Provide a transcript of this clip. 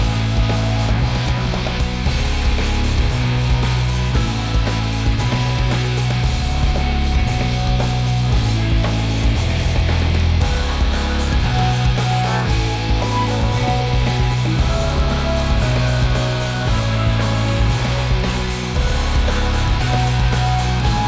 (no speech)